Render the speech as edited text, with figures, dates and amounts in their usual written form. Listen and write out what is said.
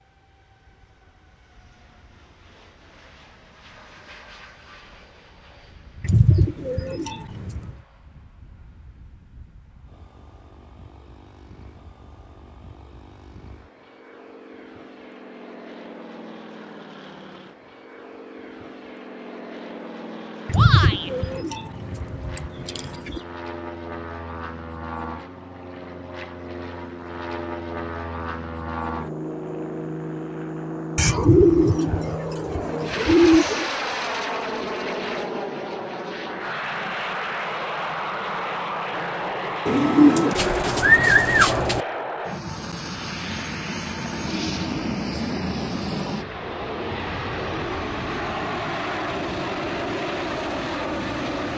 (no speech)